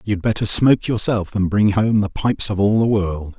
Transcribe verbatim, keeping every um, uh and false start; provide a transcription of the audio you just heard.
You'd better smoke yourself than bring home the pipes of all the world.